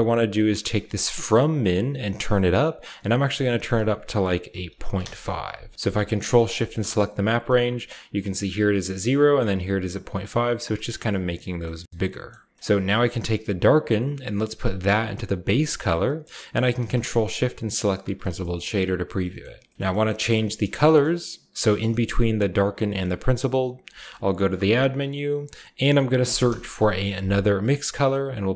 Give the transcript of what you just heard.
What I want to do is take this from min and turn it up, and I'm actually going to turn it up to like a 0.5. So if I Control Shift and select the map range, you can see here it is at 0 and then here it is at 0.5. So it's just kind of making those bigger. So now I can take the darken and let's put that into the base color, and I can Control Shift and select the principled shader to preview it. Now I want to change the colors. So in between the darken and the principled, I'll go to the add menu and I'm going to search for another mix color, and we'll